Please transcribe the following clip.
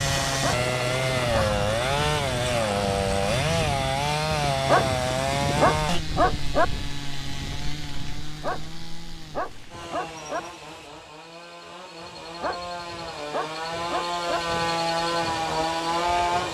(no speech)